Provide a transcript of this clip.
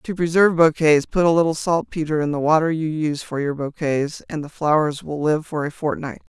To preserve bouquets, put a little saltpeter in the water you use for your bouquets, and the flowers will live for a fortnight.